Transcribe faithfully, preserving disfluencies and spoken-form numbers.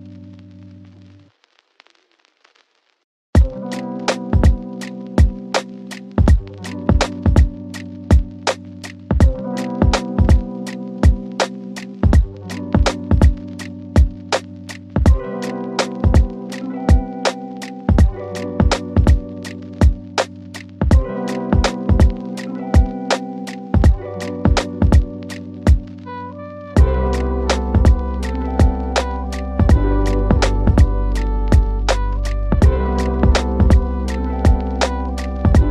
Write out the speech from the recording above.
(no speech)